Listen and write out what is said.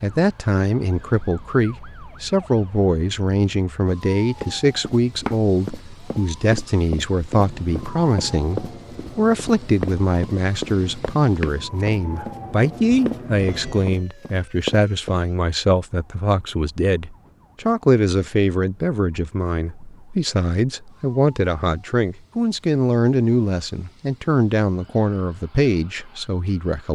At that time, in Cripple Creek, several boys ranging from a day to 6 weeks old, whose destinies were thought to be promising, were afflicted with my master's ponderous name. "Bite ye?" I exclaimed, after satisfying myself that the fox was dead. Chocolate is a favorite beverage of mine. Besides, I wanted a hot drink. Coonskin learned a new lesson, and turned down the corner of the page so he'd recollect.